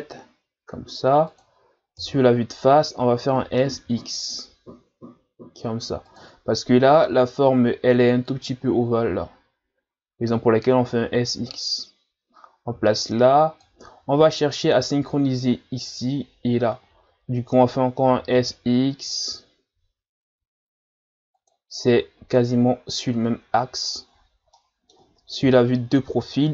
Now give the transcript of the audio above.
comme ça. Sur la vue de face, on va faire un SX. Comme ça. Parce que là, la forme, elle est un tout petit peu ovale là. Raison pour laquelle on fait un SX. On place là. On va chercher à synchroniser ici et là. Du coup, on fait encore un SX. C'est quasiment sur le même axe. Sur la vue de profil,